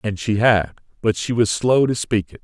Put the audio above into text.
And she had, but she was slow to speak it.